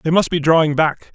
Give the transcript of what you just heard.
They must be drawing back.